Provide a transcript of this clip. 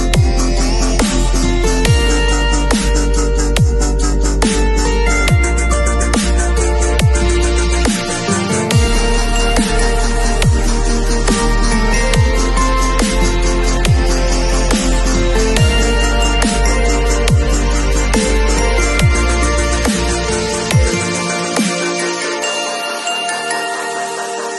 (no speech)